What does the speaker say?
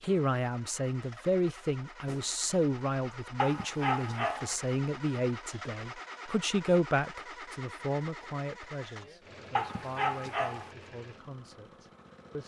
Here I am saying the very thing I was so riled with Rachel Lynde for saying at the Aid today. Could she go back to the former quiet pleasures, those faraway days before the concert? With